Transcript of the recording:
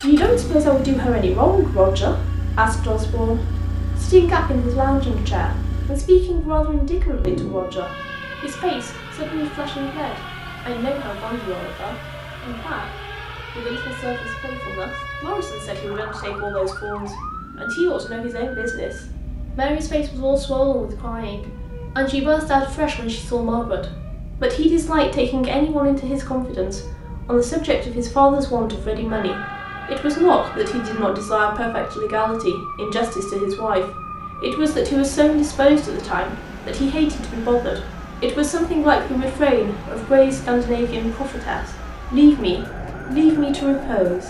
"You don't suppose I would do her any wrong, Roger?" asked Osborne, sitting back in his lounging chair and speaking rather indignantly to Roger, his face suddenly flushing red. "I know how fond you are of her." In fact, with a little surface playfulness, Morrison said he would undertake all those forms, and he ought to know his own business. Mary's face was all swollen with crying, and she burst out afresh when she saw Margaret. But he disliked taking anyone into his confidence on the subject of his father's want of ready money. It was not that he did not desire perfect legality in justice to his wife. It was that he was so indisposed at the time that he hated to be bothered. It was something like the refrain of Gray's Scandinavian prophetess, leave me to repose."